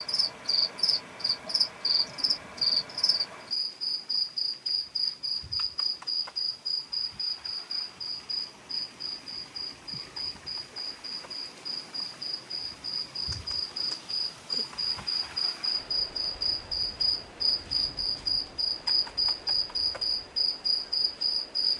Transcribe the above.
(no speech)